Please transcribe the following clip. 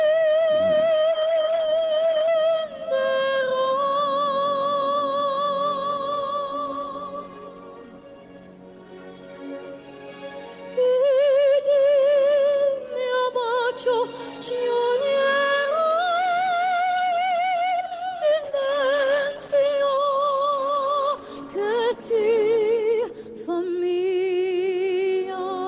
(no speech)